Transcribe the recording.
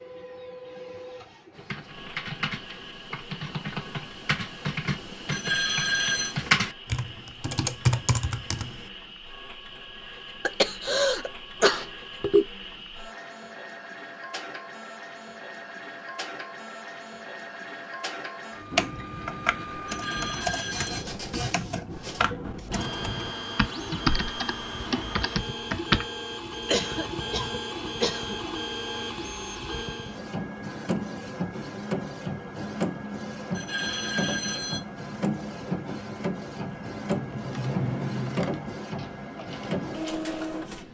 (no speech)